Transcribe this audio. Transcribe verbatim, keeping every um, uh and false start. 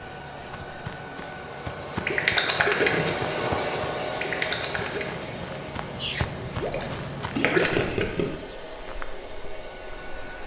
(no speech)